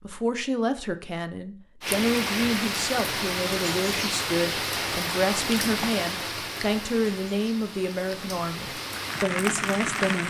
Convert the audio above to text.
Before she left her cannon, General Greene himself came over to where she stood and, grasping her hand, thanked her in the name of the American Army. There is less than a